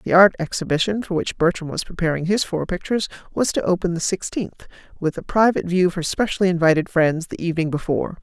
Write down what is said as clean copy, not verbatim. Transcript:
The art exhibition, for which Bertram was preparing his 4 pictures, was to open the 16th, with a private view for specially invited friends the evening before.